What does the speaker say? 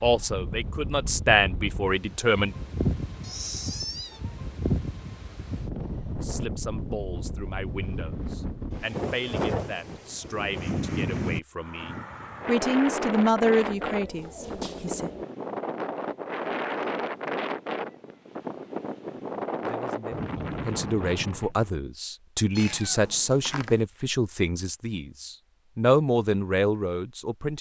Also, they could not stand before a determined slip some balls through my windows, and failing in that, striving to get away from me. Greetings to the mother of Eucrates, he said. There was never enough consideration for others to lead to such socially beneficial things as these, no more than railroads or printing